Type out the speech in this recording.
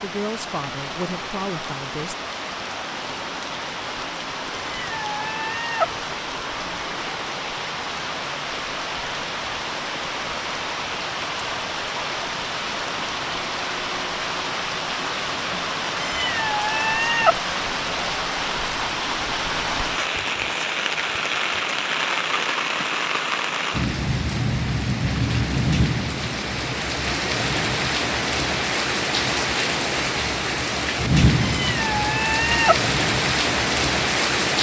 The girl's father would have qualified this